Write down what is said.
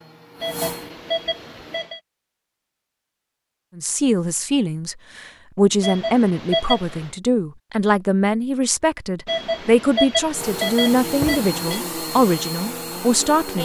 Conceal his feelings, which is an eminently proper thing to do, and like the men he respected, they could be trusted to do nothing individual, original, or startling.